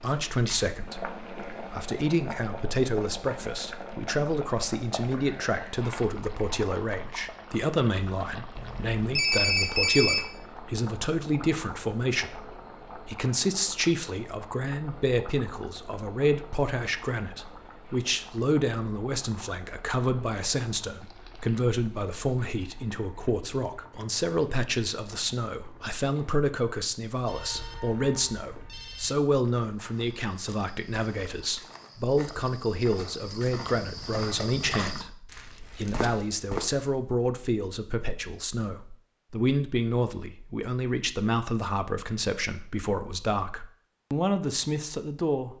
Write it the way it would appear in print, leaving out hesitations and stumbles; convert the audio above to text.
March 22nd. After eating our potato-less breakfast, we travelled across the intermediate track to the foot of the Portillo Range. The other main line, namely that of the Portillo, is of a totally different formation. It consists chiefly of grand bare pinnacles of a red potash granite, which low down on the western flank are covered by a sandstone, converted by the former heat into a quartz rock. On several patches of the snow, I found the Protococcus nivalis, or red snow, so well known from the accounts of Arctic navigators. Bold conical hills of red granite rose on each hand. In the valleys there were several broad fields of perpetual snow. The wind being northerly, we only reached the mouth of the harbour of Conception before it was dark. One of the smiths at the door